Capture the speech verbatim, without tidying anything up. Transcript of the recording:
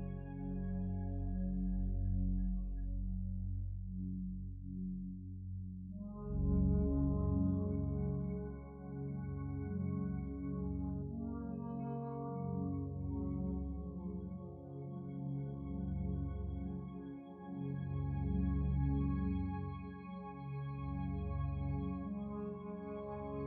(no speech)